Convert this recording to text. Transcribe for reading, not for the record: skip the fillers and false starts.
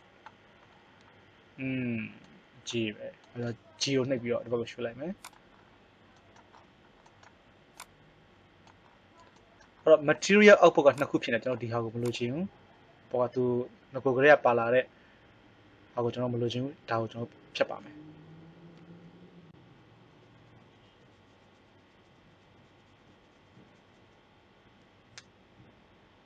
G ပဲအဲ့တော့ G ကိုနှိပ်ပြီးတော့ဒီဘက်ကိုရွှေ့လိုက်မယ်အဲ့တော့ material output ကနှစ်ခုဖြစ်နေကျွန်တော်ဒီဟာကိုမလိုချင်ဘူးပေါ်ကသူငကိုကလေးကပါလာတဲ့ဟာကိုကျွန်တော်မလိုချင်ဘူးဒါကိုကျွန်တော်ဖြတ်ပါမယ်